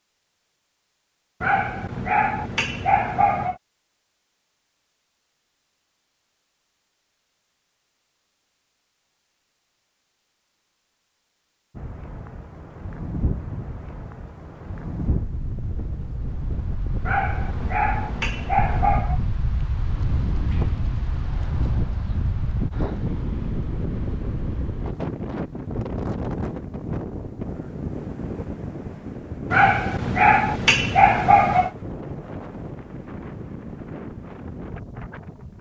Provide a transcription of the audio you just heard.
(no speech)